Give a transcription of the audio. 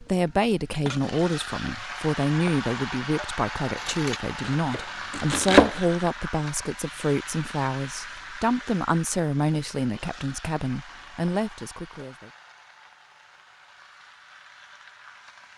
They obeyed occasional orders from him, for they knew they would be whipped by Claggett Chew if they did not, and so hauled up the baskets of fruits and flowers, dumped them unceremoniously in the captain's cabin, and left as quickly as they